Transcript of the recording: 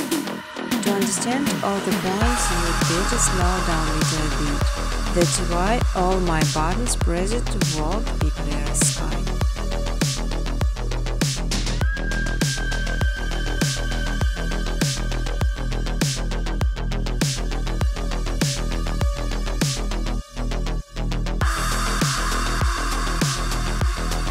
To understand all the balance you would get to slow down a little bit. That's why all my buttons pressed to world be clear as sky.